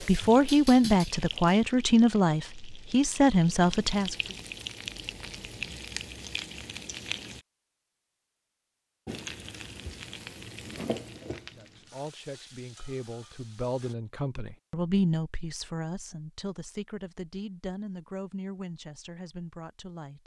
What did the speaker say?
Before he went back to the quiet routine of life, he set himself a task. All checks being payable to Belden and Company. There will be no peace for us until the secret of the deed done in the grove near Winchester has been brought to light.